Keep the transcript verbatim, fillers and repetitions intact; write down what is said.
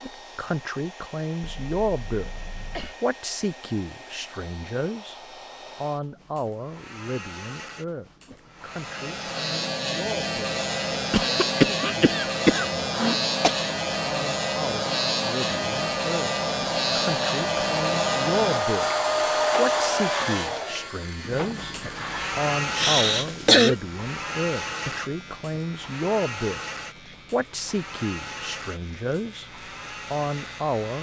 country claims your birth? What seek you, strangers, on our Libyan earth? Country claims your birth. On our Libyan earth. Country claims your birth. What seek you, strangers, on our Libyan earth? Country claims your birth. What seek you, strangers, on our